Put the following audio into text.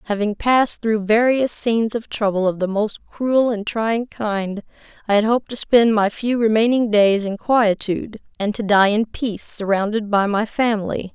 Having passed through various scenes of trouble of the most cruel and trying kind, I had hoped to spend my few remaining days in quietude, and to die in peace surrounded by my family.